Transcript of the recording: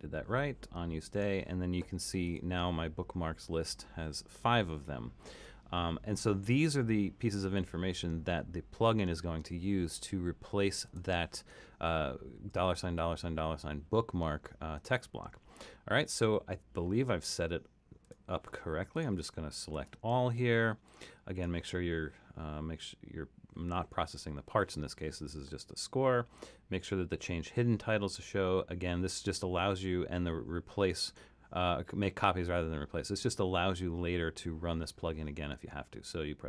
Did that right, on you stay, and then you can see now my bookmarks list has 5 of them. And so these are the pieces of information that the plugin is going to use to replace that $$ bookmark text block. All right, so I believe I've set it up correctly. I'm just going to select all here. Again, make sure you're not processing the parts in this case. This is just a score. Make sure that the change hidden titles to show. Again, this just allows you, and the replace, make copies rather than replace. This just allows you later to run this plugin again if you have to. So you press